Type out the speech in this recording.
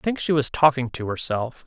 think she was talking to herself.